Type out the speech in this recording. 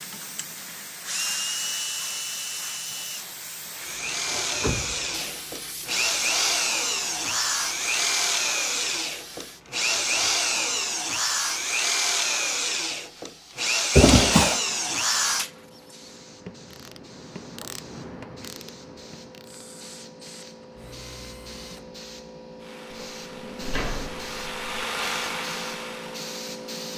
(no speech)